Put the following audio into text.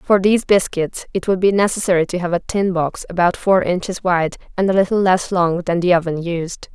For these biscuits, it would be necessary to have a tin box about 4 inches wide and a little less long than the oven used.